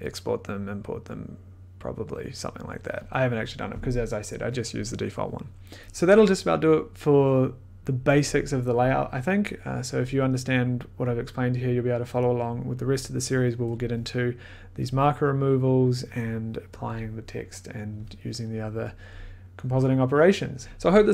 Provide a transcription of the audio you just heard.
export them, import them, probably something like that. I haven't actually done it because, as I said, I just use the default one. So that'll just about do it for the basics of the layout, I think. So if you understand what I've explained here, you'll be able to follow along with the rest of the series where we'll get into these marker removals and applying the text and using the other compositing operations. So I hope this